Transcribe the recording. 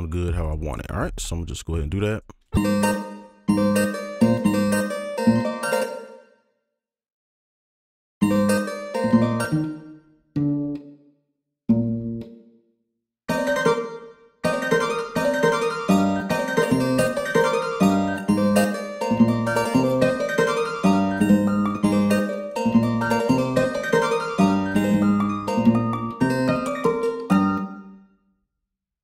good how I want it. All right, so I'm gonna just go ahead and do that.